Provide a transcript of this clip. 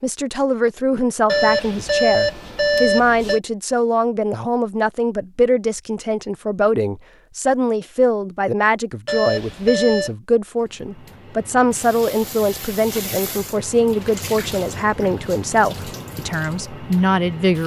Mr. Tulliver threw himself back in his chair. His mind, which had so long been the home of nothing but bitter discontent and foreboding, suddenly filled by the magic of joy with visions of good fortune. But some subtle influence prevented him from foreseeing the good fortune as happening to himself. The terms nodded vigorously.